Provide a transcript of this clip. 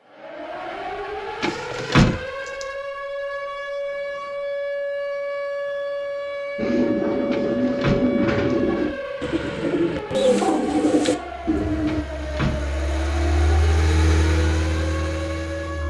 (no speech)